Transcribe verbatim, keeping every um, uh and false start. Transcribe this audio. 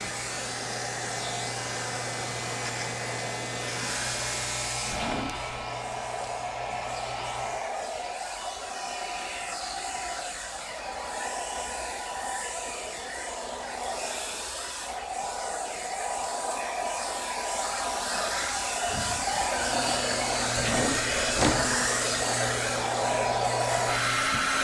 (no speech)